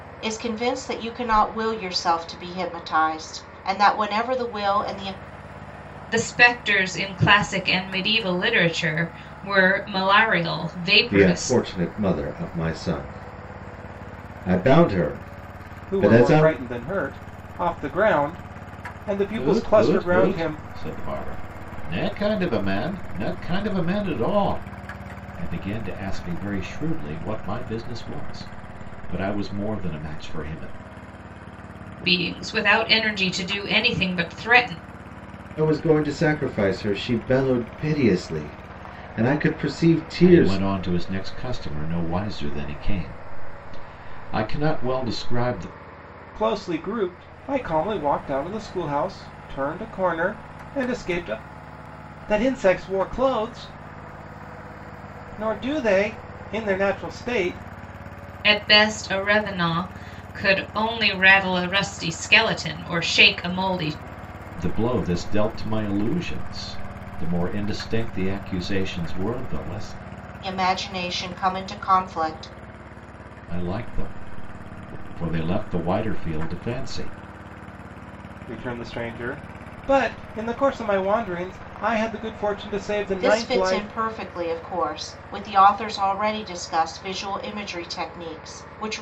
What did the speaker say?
is convinced that you cannot will yourself to be hypnotized, and that whenever the will and the specters in classic and medieval literature were malarial, vaporous. The unfortunate mother of my son. I bound her. Who were more frightened than hurt, off the ground, and the pupils clustered round him, said the barber. Not kind of a man, not kind of a man at all. And began to ask me very shrewdly what my business was. But I was more than a match for him. Beings without energy to do anything but threaten. I was going to sacrifice her. She bellowed piteously, and I could perceive tears. He went on to his next customer, no wiser than he came. I cannot well describe the... Closely grouped, I calmly walked out of the schoolhouse, turned a corner, and escaped up. That insects wore clothes, nor do they, in their natural state. At best, a revenant could only rattle a rusty skeleton or shake a moldy... The blow this dealt to my illusions. The more indistinct the accusations were, the less imagination come into conflict. I liked them, for they left the wider field to fancy, returned the stranger. But, in the course of my wanderings, I had the good fortune to save the ninth life. This fits in perfectly, of course, with the author's already discussed visual imagery techniques, which